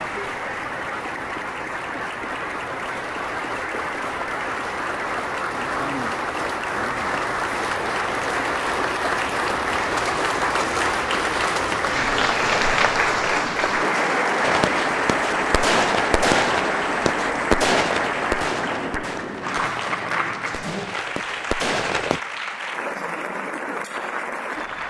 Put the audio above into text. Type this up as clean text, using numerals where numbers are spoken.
(no speech)